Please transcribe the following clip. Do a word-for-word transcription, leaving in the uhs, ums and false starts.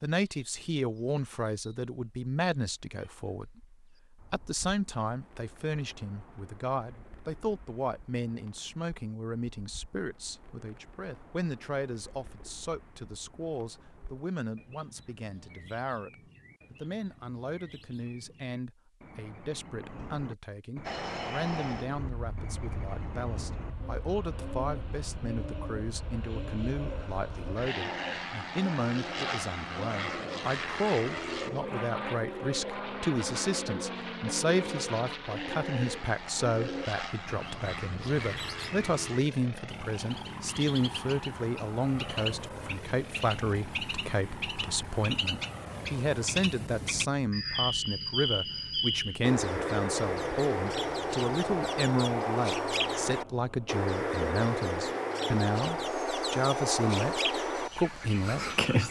The natives here warned Fraser that it would be madness to go forward. At the same time, they furnished him with a guide. They thought the white men in smoking were emitting spirits with each breath. When the traders offered soap to the squaws, the women at once began to devour it. But the men unloaded the canoes and, a desperate undertaking, ran them down the rapids with light ballast. I ordered the five best men of the cruise into a canoe lightly loaded, and in a moment it was underway. I crawled, not without great risk, to his assistance and saved his life by cutting his pack so that it dropped back in the river. Let us leave him for the present, stealing furtively along the coast from Cape Flattery to Cape Disappointment. He had ascended that same Parsnip River, which Mackenzie had found so appalling, to a little emerald lake set like a jewel in the mountains. Canal, Jarvis Inlet, Cook Inlet,